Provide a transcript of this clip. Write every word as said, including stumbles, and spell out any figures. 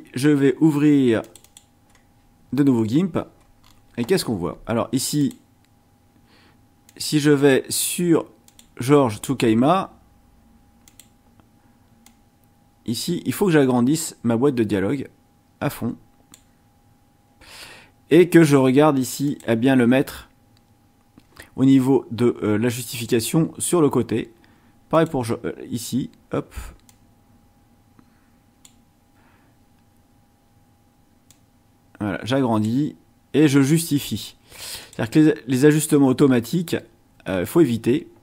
je vais ouvrir de nouveau GIMP. Et qu'est-ce qu'on voit? Alors ici, si je vais sur Georges Toukaima, ici, il faut que j'agrandisse ma boîte de dialogue à fond. Et que je regarde ici, eh bien, le mettre au niveau de euh, la justification sur le côté. Pareil pour euh, ici, hop. Voilà, j'agrandis et je justifie. C'est-à-dire que les, les ajustements automatiques, il euh, faut éviter.